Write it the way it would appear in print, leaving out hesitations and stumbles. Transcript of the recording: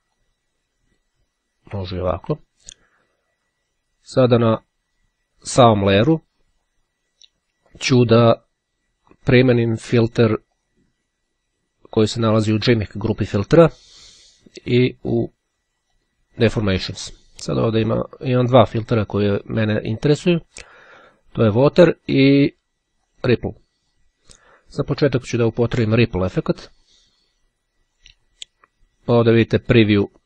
Može ovako. Sada na samom layeru ću da primenim filter koji se nalazi u Gimmick grupi filtera i u Deformations. Sada ovdje imam dva filtera koje mene interesuju. To je Water i Ripple. Za početak ću da upotrebim Ripple efekat. Ovdje vidite preview